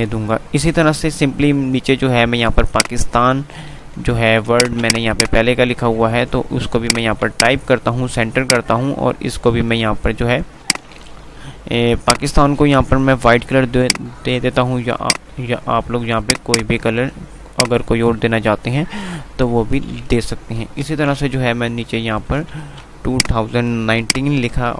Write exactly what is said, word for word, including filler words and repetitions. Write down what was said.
दूंगा। इसी तरह से सिंपली नीचे जो है मैं यहाँ पर पाकिस्तान जो है वर्ड मैंने यहाँ पे पहले का लिखा हुआ है, तो उसको भी मैं यहाँ पर टाइप करता हूँ, सेंटर करता हूँ और इसको भी मैं यहाँ पर जो है ए, पाकिस्तान को यहाँ पर मैं वाइट कलर दे, दे देता हूँ, या, या आप लोग यहाँ पे कोई भी कलर अगर कोई और देना चाहते हैं तो वो भी दे सकते हैं। इसी तरह से जो है मैं नीचे यहाँ पर टू थाउजेंड नाइनटीन लिखा